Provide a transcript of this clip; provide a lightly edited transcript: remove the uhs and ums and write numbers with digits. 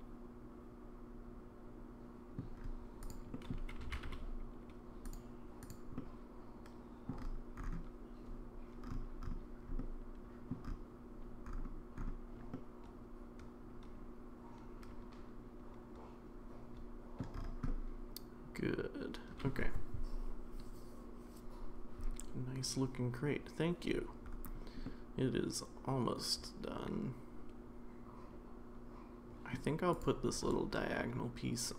Good. Okay. Nice looking crate. Thank you. It is almost done. I think I'll put this little diagonal piece